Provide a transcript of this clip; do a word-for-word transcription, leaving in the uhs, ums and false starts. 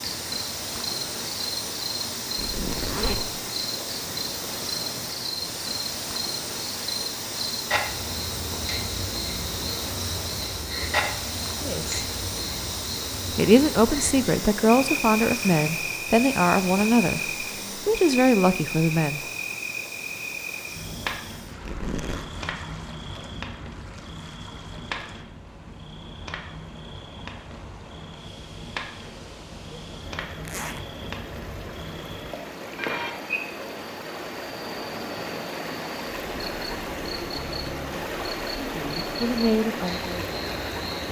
It is an open secret that girls are fonder of men than they are of one another, which is very lucky for the men. For the maid of uncle.